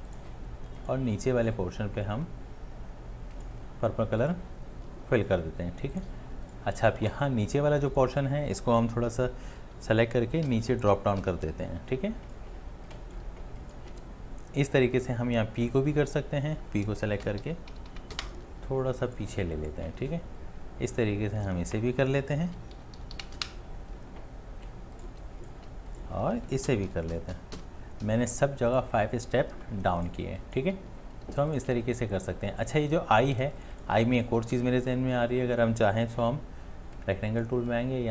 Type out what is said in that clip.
और नीचे वाले पोर्शन पे हम पर्पल कलर फिल कर देते हैं। ठीक है। अच्छा, अब यहाँ नीचे वाला जो पोर्शन है इसको हम थोड़ा सा सेलेक्ट करके नीचे ड्रॉप डाउन कर देते हैं। ठीक है। इस तरीके से हम यहाँ पी को भी कर सकते हैं। पी को सेलेक्ट करके थोड़ा सा पीछे ले लेते हैं। ठीक है। इस तरीके से हम इसे भी कर लेते हैं और इसे भी कर लेते हैं। मैंने सब जगह 5 स्टेप डाउन किए। ठीक है। तो हम इस तरीके से कर सकते हैं। अच्छा, ये जो आई है, आई में एक और चीज़ मेरे जहन में आ रही है। अगर हम चाहें तो हम रेक्टेंगल टूल में आएंगे,